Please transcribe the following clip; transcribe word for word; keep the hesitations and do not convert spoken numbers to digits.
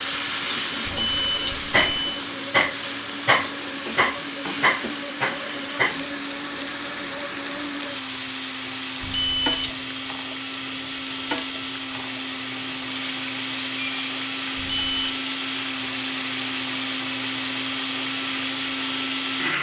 (no speech)